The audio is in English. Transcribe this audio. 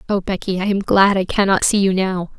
Oh Becky, I am glad I cannot see you now.